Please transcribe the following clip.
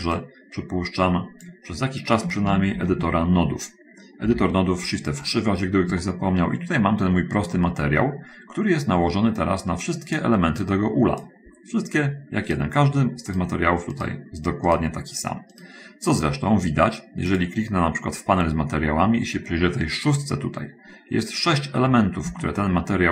że przypuszczam przez jakiś czas przynajmniej edytora nodów. Edytor nodów Shift F3 w razie gdyby ktoś zapomniał. I tutaj mam ten mój prosty materiał, który jest nałożony teraz na wszystkie elementy tego ula. Wszystkie jak jeden. Każdy z tych materiałów tutaj jest dokładnie taki sam. Co zresztą widać, jeżeli kliknę na przykład w panel z materiałami i się przyjrzę tej szóstce tutaj. Jest 6 elementów, które ten materiał